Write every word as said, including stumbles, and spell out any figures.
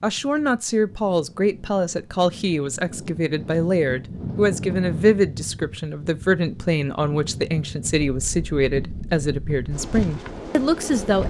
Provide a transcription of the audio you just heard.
Ashur-natsir-pal's great palace at Kalkhi was excavated by Layard, who has given a vivid description of the verdant plain on which the ancient city was situated, as it appeared in spring. It looks as though